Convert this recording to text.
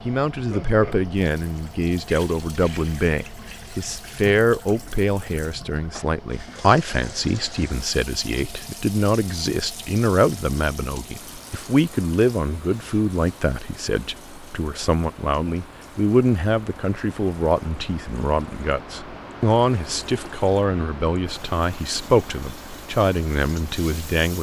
He mounted to the parapet again and gazed out over Dublin Bay, his fair oak-pale hair stirring slightly. "I fancy," Stephen said as he ate, "it did not exist in or out of the Mabinogi. If we could live on good food like that," he said to her somewhat loudly, "we wouldn't have the country full of rotten teeth and rotten guts." On his stiff collar and rebellious tie, he spoke to them, chiding them into his dangling